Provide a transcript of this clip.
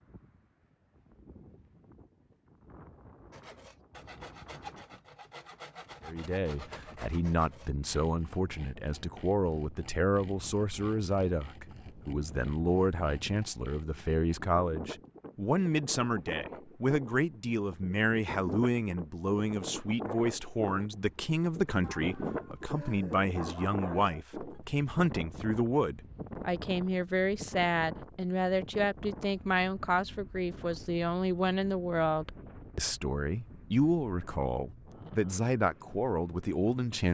Very day had he not been so unfortunate as to quarrel with the terrible sorcerer Zidoc, who was then Lord High Chancellor of the Fairies' College. One midsummer day, with a great deal of merry hallooing and blowing of sweet-voiced horns, the king of the country, accompanied by his young wife, came hunting through the wood. I came here very sad, and rather too apt to think my own cause for grief was the only one in the world. This story, you will recall that Zidoc quarreled with the old enchanter